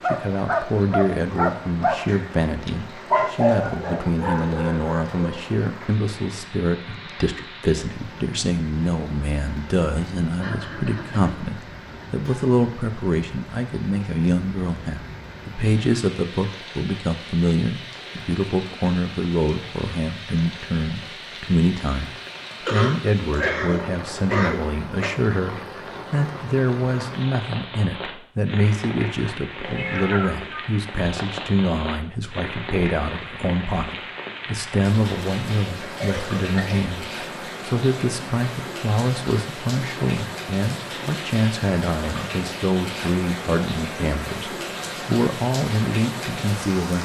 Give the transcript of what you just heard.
to cut out poor dear Edward from sheer vanity. She meddled between him and Leonora from a sheer imbecile spirit of district visiting. Dare say no man does, and I was pretty confident that with a little preparation I could make a young girl happy. The pages of the book will become familiar. The beautiful corner of the road will have been turned too many times. And Edward would have sentimentally assured her that there was nothing in it, that Maisie was just a poor little rat whose passage to Nauheim his wife had paid out of her own pocket. The stem of a white lily rested in her hand, so that the spike of flowers was upon her shoulder, and what chance had I against those 3 hardened panthers, who were all in league to conceal their